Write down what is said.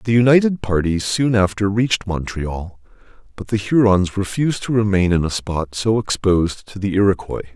The united party soon after reached Montreal, but the Hurons refused to remain in a spot so exposed to the Iroquois.